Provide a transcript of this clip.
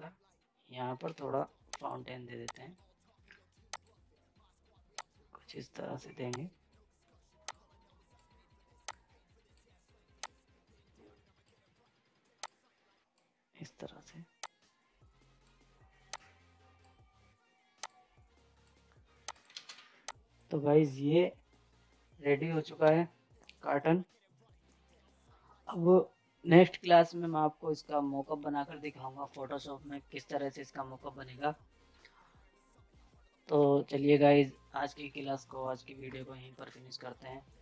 यहाँ पर थोड़ा फाउंटेन दे देते हैं, कुछ इस तरह से देंगे। इस तरह से तो गाइस ये रेडी हो चुका है कार्टन। अब नेक्स्ट क्लास में मैं आपको इसका मॉकअप बनाकर दिखाऊंगा फोटोशॉप में किस तरह से इसका मॉकअप बनेगा। तो चलिए गाइस आज की क्लास को, आज की वीडियो को यहीं पर फिनिश करते हैं।